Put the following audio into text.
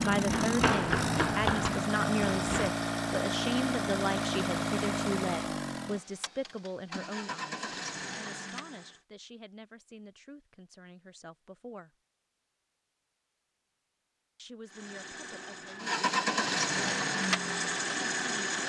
By the third day, Agnes was not merely sick, but ashamed of the life she had hitherto led, was despicable in her own eyes, and astonished that she had never seen the truth concerning herself before. She was the mere puppet of her youth.